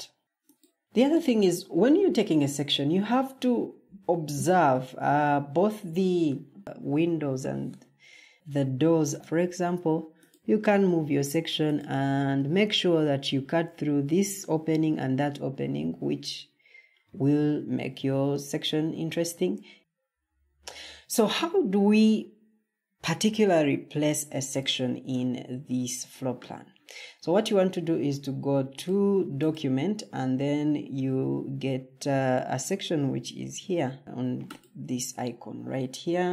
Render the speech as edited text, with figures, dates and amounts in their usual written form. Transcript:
that. The other thing is, when you're taking a section, you have to observe both the windows and the doors. For example, you can move your section and make sure that you cut through this opening and that opening, which will make your section interesting. So how do we particularly place a section in this floor plan? So what you want to do is to go to document, and then you get a section which is here on this icon right here.